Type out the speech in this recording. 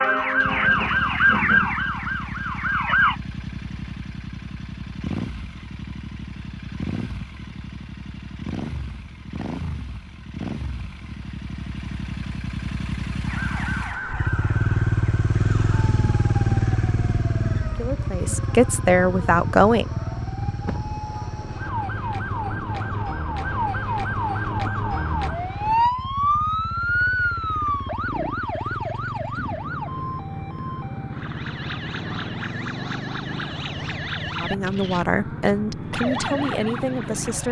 Place gets there without going. On the water. And can you tell me anything of the sister